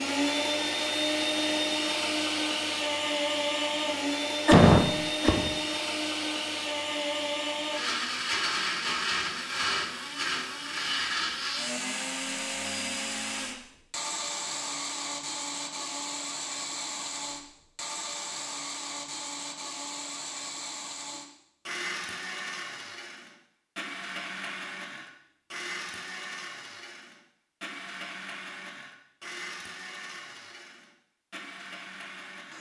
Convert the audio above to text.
(no speech)